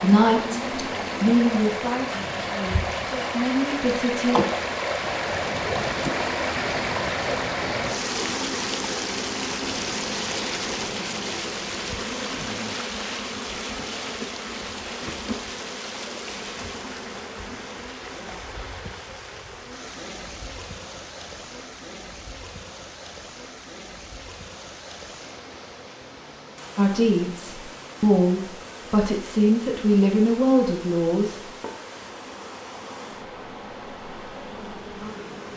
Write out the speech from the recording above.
Night, numéro 5, petit. Our deeds, all, but it seems that we live in a world of laws.